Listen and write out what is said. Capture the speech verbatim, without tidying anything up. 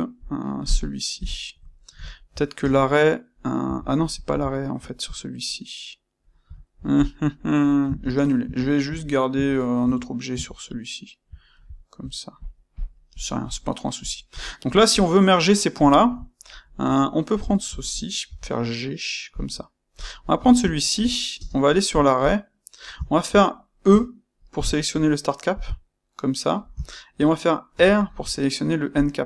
euh, celui-ci. Peut-être que l'arrêt... Euh, ah non, c'est pas l'arrêt, en fait, sur celui-ci. Je vais annuler. Je vais juste garder euh, un autre objet sur celui-ci. Comme ça. C'est rien, c'est pas trop un souci. Donc là, si on veut merger ces points-là, euh, on peut prendre ceci, faire G, comme ça. On va prendre celui-ci, on va aller sur l'arrêt, on va faire E pour sélectionner le start cap, comme ça, et on va faire R pour sélectionner le end cap.